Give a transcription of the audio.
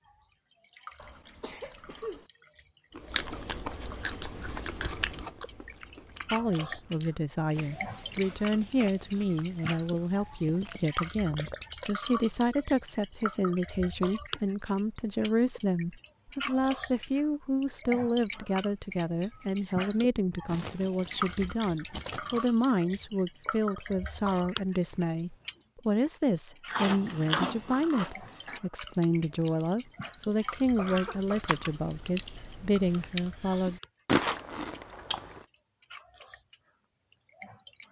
Folly of your desire. Return here to me and I will help you yet again. So she decided to accept his invitation and come to Jerusalem. At last the few who still lived gathered together and held a meeting to consider what should be done, for their minds were filled with sorrow and dismay. "What is this, and where did you find it?" exclaimed the jeweler. So the king wrote a letter to Balkis, bidding her follow